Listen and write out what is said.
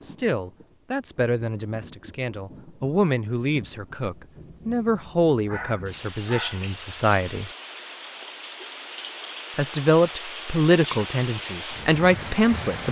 Still, that's better than a domestic scandal. A woman who leaves her cook never wholly recovers her position in society. Has developed political tendencies and writes pamphlets